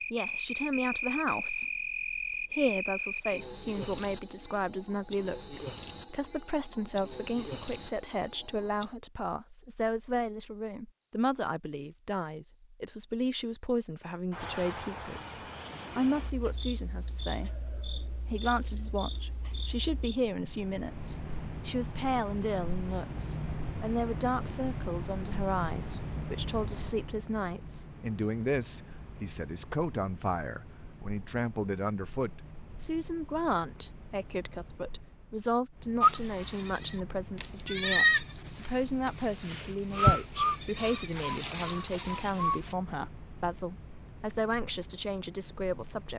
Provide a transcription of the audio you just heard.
Yes, she turned me out of the house. Here Basil's face assumed what may be described as an ugly look. Cuthbert pressed himself against the quickset hedge to allow her to pass, as there was very little room. The mother, I believe, died. It was believed she was poisoned for having betrayed secrets. I must see what Susan has to say. He glanced at his watch. She should be here in a few minutes. She was pale and ill in looks, and there were dark circles under her eyes, which told of sleepless nights. In doing this, he set his coat on fire when he trampled it underfoot. Susan Grant, echoed Cuthbert, resolved not to know too much in the presence of Juliet. Supposing that person was Selina Roach, who hated Amelia for having taken Caranby from her. Basil, as though anxious to change a disagreeable subject,